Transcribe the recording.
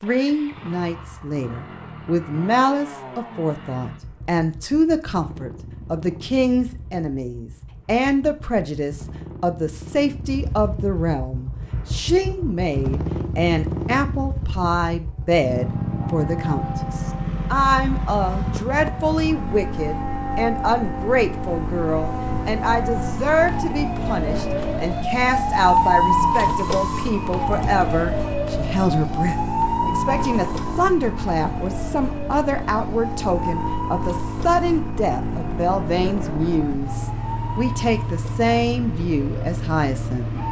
3 nights later, with malice aforethought, and to the comfort of the king's enemies, and the prejudice of the safety of the realm, she made an apple pie bed for the Countess. I'm a dreadfully wicked and ungrateful girl, and I deserve to be punished and cast out by respectable people forever. She held her breath, expecting a thunderclap or some other outward token of the sudden death of Belvane's muse. We take the same view as Hyacinth.